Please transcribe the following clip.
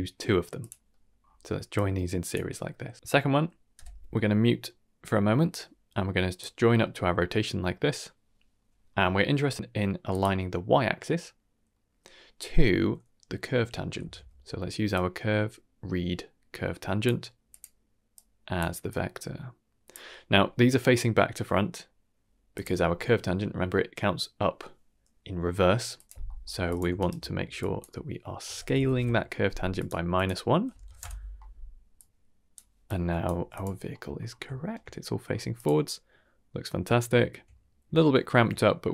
use 2 of them. So let's join these in series like this. The second one, we're going to mute for a moment, and we're going to just join up to our rotation like this. And we're interested in aligning the y-axis to the curve tangent. So let's use our curve read curve tangent as the vector. Now these are facing back to front because our curve tangent, remember, it counts up in reverse. So we want to make sure that we are scaling that curve tangent by -1. And now our vehicle is correct. It's all facing forwards. Looks fantastic. A little bit cramped up, but